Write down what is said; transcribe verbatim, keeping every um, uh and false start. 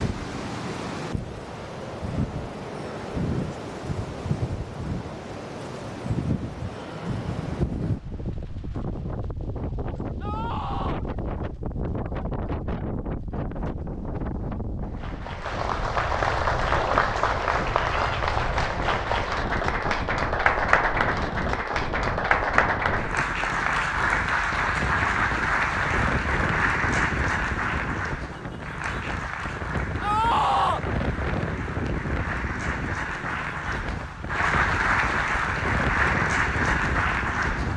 (no speech)